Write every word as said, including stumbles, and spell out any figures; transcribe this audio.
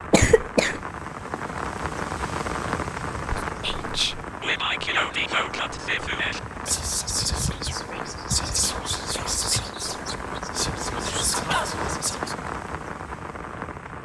H. Lemai kiloni kokat sefunet.